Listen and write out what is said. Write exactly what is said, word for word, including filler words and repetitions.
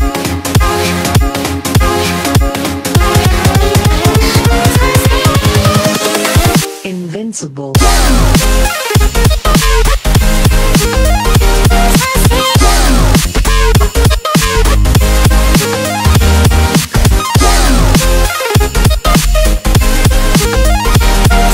Invincible.